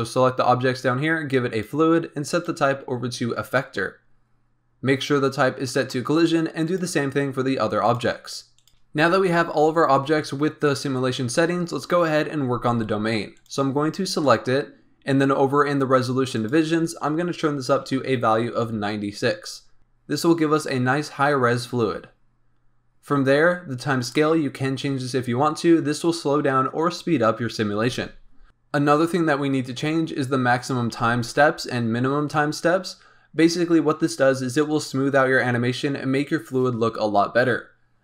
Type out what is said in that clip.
So select the objects down here, give it a fluid, and set the type over to effector. Make sure the type is set to collision and do the same thing for the other objects. Now that we have all of our objects with the simulation settings, let's go ahead and work on the domain. So I'm going to select it, and then over in the resolution divisions, I'm going to turn this up to a value of 96. This will give us a nice high-res fluid. From there, the time scale, you can change this if you want to. This will slow down or speed up your simulation. Another thing that we need to change is the maximum time steps and minimum time steps. Basically what this does is it will smooth out your animation and make your fluid look a lot better.